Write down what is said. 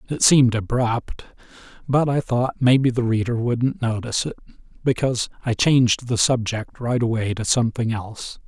It seemed abrupt, but I thought maybe the reader wouldn't notice it, because I changed the subject right away to something else.